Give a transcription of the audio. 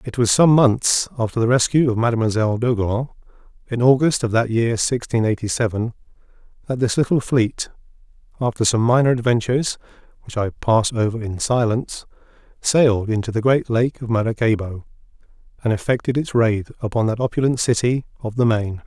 It was some months after the rescue of Mademoiselle d'Ogeron, in August of that year 1687, that this little fleet, after some minor adventures, which I pass over in silence, sailed into the great lake of Maracaibo, and effected its raid upon that opulent city of the Main.